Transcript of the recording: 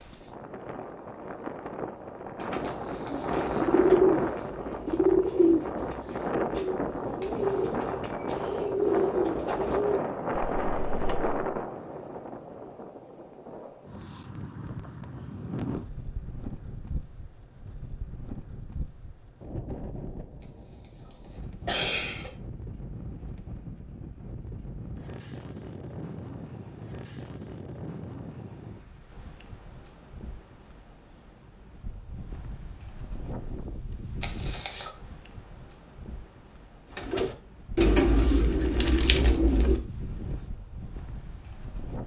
(no speech)